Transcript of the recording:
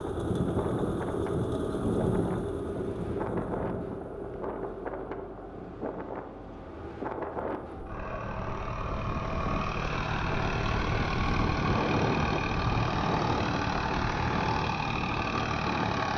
(no speech)